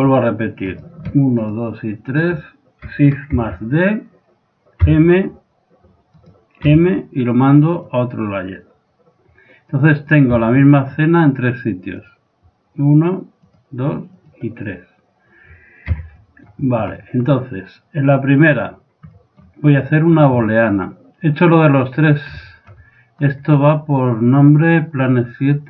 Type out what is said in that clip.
Vuelvo a repetir, 1, 2 y 3, shift más D, M, y lo mando a otro layer. Entonces tengo la misma escena en 3 sitios. 1, 2 y 3. Vale, entonces, en la primera voy a hacer una booleana. He hecho lo de los 3. Esto va por nombre Planet 7.